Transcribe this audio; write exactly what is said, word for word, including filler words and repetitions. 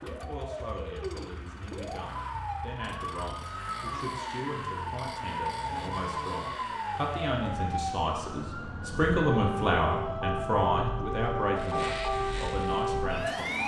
Boil slowly until it is nearly done. Then add the rice, which should stew until quite tender and almost dry. Cut the onions into slices, sprinkle them with flour and fry without breaking them of a nice brown color.